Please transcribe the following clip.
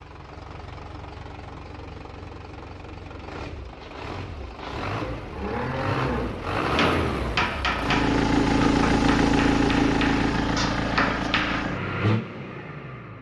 (no speech)